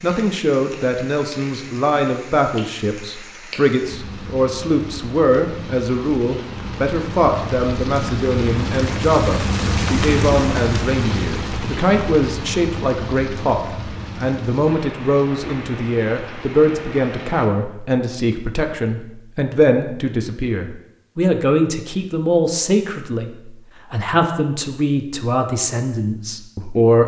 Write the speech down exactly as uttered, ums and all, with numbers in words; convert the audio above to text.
Nothing showed that Nelson's line of battleships, frigates, or sloops were, as a rule, better fought than the Macedonian and Java, the Avon and Reindeer. The kite was shaped like a great hawk, and the moment it rose into the air, the birds began to cower and to seek protection, and then to disappear. We are going to keep them all sacredly, and have them to read to our descendants. Or